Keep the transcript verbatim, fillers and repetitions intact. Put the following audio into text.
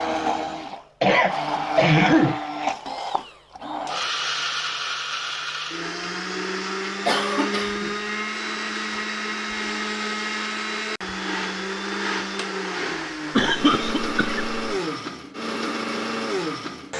(no speech)